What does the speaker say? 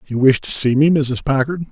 You wish to see me, Mrs. Packard?